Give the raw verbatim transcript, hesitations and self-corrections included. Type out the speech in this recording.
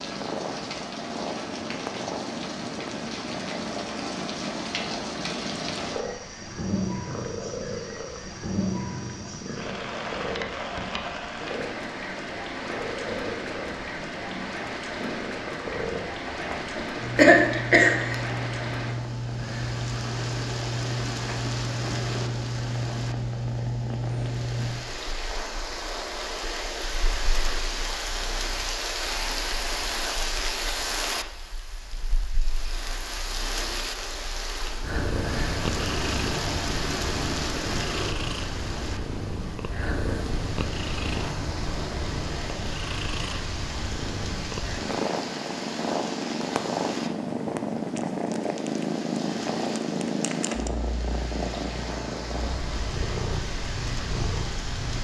(no speech)